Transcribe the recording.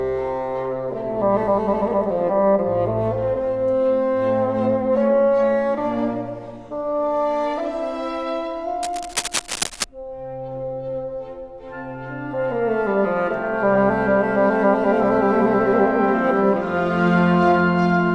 (no speech)